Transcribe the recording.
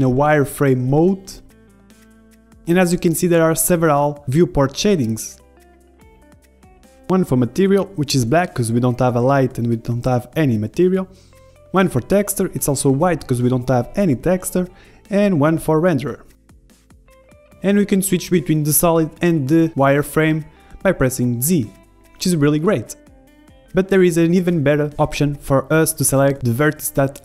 in a wireframe mode. And as you can see, there are several viewport shadings. One for material, which is black because we don't have a light and we don't have any material. One for texture, it's also white because we don't have any texture. And one for renderer. And we can switch between the solid and the wireframe by pressing Z, which is really great. But there is an even better option for us to select the vertices that